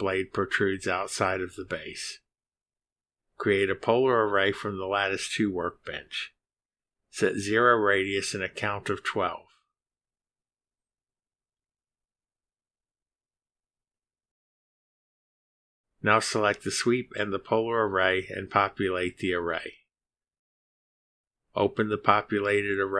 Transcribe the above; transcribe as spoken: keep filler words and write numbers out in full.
blade protrudes outside of the base. Create a polar array from the Lattice two workbench. Set zero radius and a count of twelve. Now select the sweep and the polar array and populate the array. Open the populated array